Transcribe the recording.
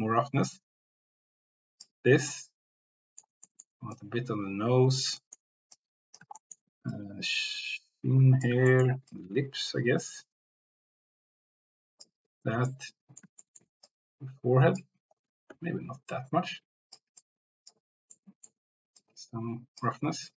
more roughness. This, a bit on the nose, chin here, lips, I guess. That, forehead, maybe not that much. Some roughness.